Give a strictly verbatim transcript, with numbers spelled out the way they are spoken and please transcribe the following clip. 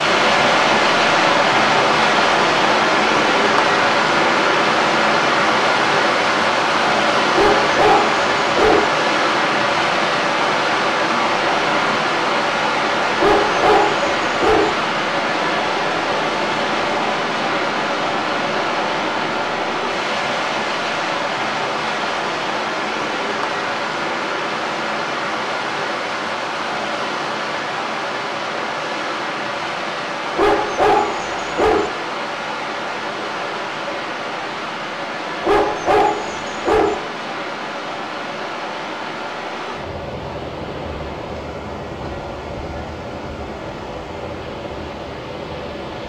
(no speech)